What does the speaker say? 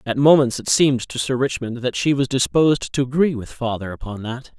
At moments it seemed to Sir Richmond that she was disposed to agree with father upon that.